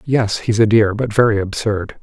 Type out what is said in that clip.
Yes, he's a dear, but very absurd.